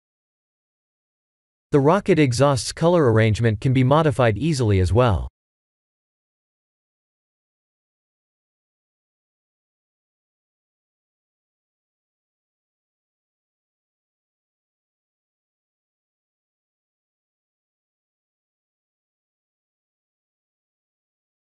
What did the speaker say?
The rocket exhaust's color arrangement can be modified easily as well.